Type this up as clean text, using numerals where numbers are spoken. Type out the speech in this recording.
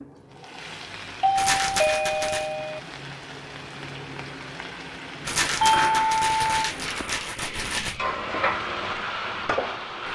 (no speech)